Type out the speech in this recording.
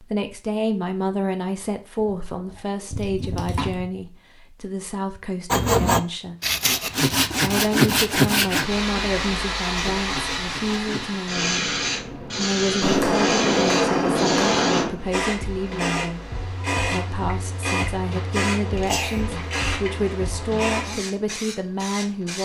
The next day, my mother and I set forth on the first stage of our journey to the south coast of Devonshire. I had only become my poor mother of Mrs. Van Brandt's refusal to marry me, and there was an incredible letter deciding proposing to leave London had passed since I had given the directions which would restore to liberty the man who